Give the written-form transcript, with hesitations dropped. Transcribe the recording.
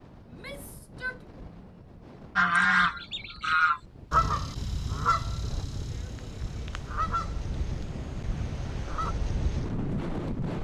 Mr.